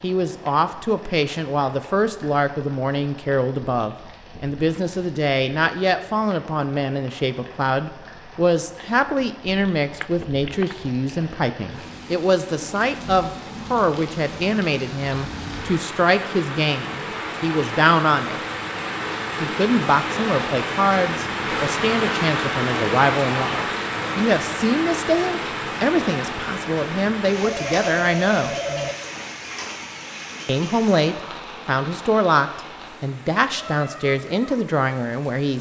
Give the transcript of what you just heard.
He was off to a patient while the first lark of the morning caroled above, and the business of the day, not yet fallen upon men in the shape of cloud, was happily intermixed with nature's hues and piping. It was the sight of her which had animated him to strike his game. He was down on it. He couldn't box him or play cards or stand a chance with him as a rival in love. You have seen Miss Dale? Everything is possible with him. They were together, I know. Came home late, found his door locked, and dashed downstairs into the drawing room, where he